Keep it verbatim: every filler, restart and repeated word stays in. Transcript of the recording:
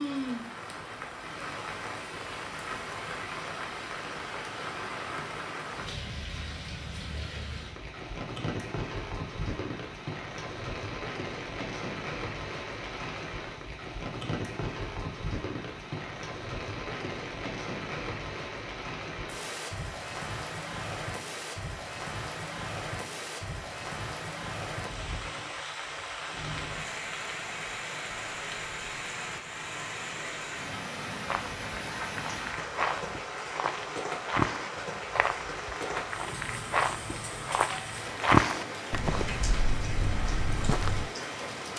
(no speech)